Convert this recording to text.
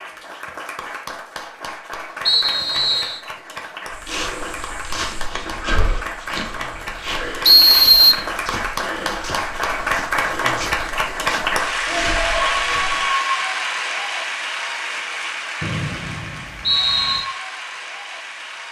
(no speech)